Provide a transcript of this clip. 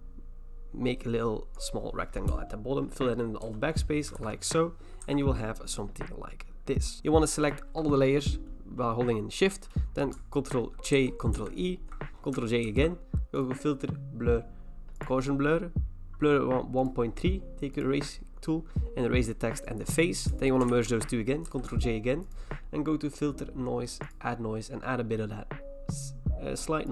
make a little small rectangle at the bottom, fill it in Alt backspace like so, and you will have something like this. You want to select all the layers by holding in Shift, then Ctrl J, Ctrl E, Ctrl J again, go to filter, blur, Gaussian blur, blur 1.3, take your erase tool and erase the text and the face. Then you want to merge those two again, Ctrl J again, and go to filter, noise, and add a bit of that slight